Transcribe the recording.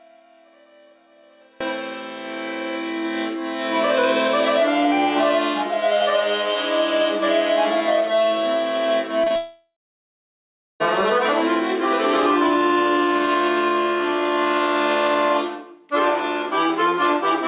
(no speech)